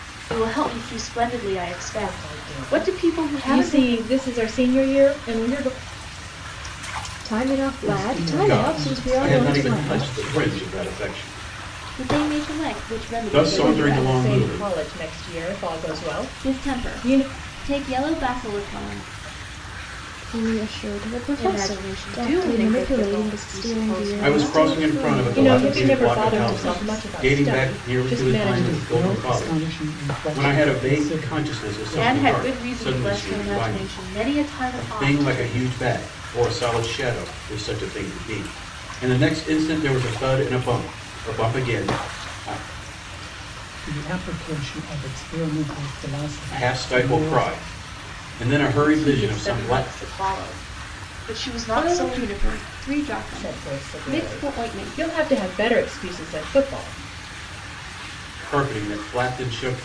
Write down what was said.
It will help me through splendidly, I expect. What do people who haven't... You see, this is our senior year, and we're here to... Time it up, lad. Time it up, since we all know not even touched the fringe of that affection. But they may select which remedy... Thus sauntering along moving. College next year, if all goes well. Distemper. Take yellow basilicon. Reassured the professor. I was crossing in front of a dilapidated block of houses, dating back nearly to the time of the Golden College, when I had a vague consciousness of something dark suddenly streaming by me. A thing like a huge bag, or a solid shadow, if such a thing could be. And the next instant there was a thud and a bump again. The application of experimental philosophy. A half-stifled cry. And then a hurried vision of some black that followed. But she was not so Juniper. 3 drachma. Mixed for ointment. You'll have to have better excuses than football. Carpeting that flapped and shook